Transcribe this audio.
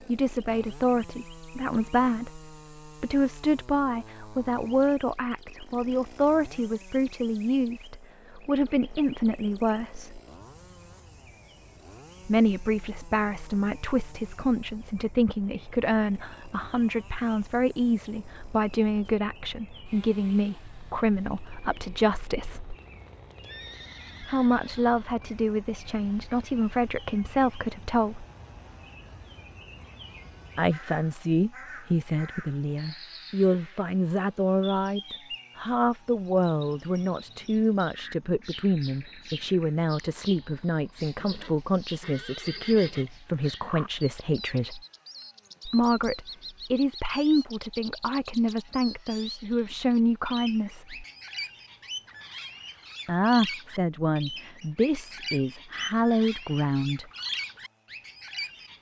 You disobeyed authority. That was bad. But to have stood by without word or act while the authority was brutally used would have been infinitely worse. Many a briefless barrister might twist his conscience into thinking that he could earn £100 very easily by doing a good action and giving me, criminal, up to justice. How much love had to do with this change, not even Frederick himself could have told. "I fancy," he said with a leer, "you'll find that all right. Half the world were not too much to put between them if she were now to sleep of nights in comfortable consciousness of security from his quenchless hatred." Margaret, it is painful to think I can never thank those who have shown you kindness. "Ah," said one, "this is hallowed ground."